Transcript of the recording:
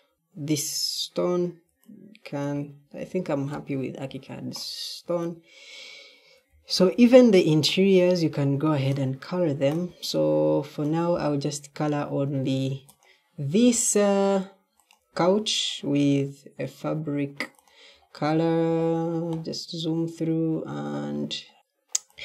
this stone I think I'm happy with Archicad stone. So even the interiors, you can go ahead and color them. So for now, I'll just color only this couch with a fabric color. Just zoom through and